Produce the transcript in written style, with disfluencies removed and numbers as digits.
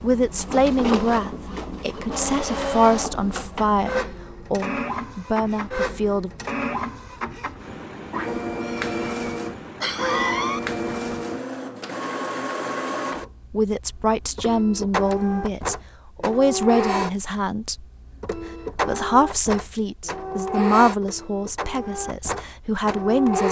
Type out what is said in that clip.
With its flaming breath, it could set a forest on fire or burn up a field of... with its bright gems and golden bits always ready in his hand. But half so fleet was the marvellous horse Pegasus, who had wings as